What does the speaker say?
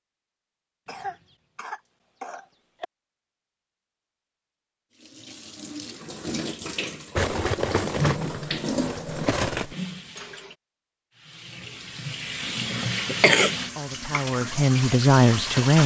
All the power of him who desires to reign.